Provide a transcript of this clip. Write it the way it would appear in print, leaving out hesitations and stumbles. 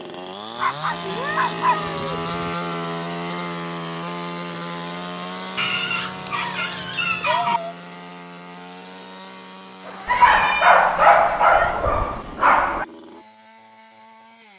(no speech)